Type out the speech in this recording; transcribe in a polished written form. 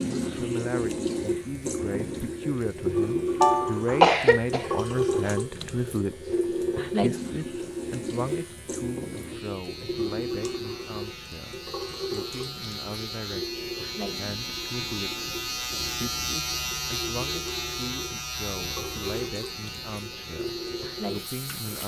familiarity made Easy Grace peculiar to him, he raised the maid's honor's hand to his lips, kissed it, and swung it to and fro as he lay back in his armchair, looking in another direction, hand to his lips, kissed it, and swung it to and fro as he lay back in his armchair, looking in another